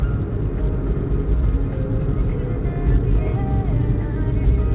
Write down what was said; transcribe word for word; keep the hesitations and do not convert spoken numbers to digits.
(no speech)